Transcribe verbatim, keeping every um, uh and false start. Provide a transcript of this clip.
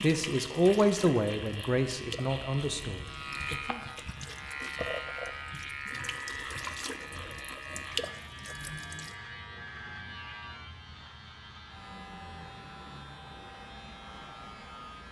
This is always the way when grace is not understood.